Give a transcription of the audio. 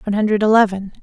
111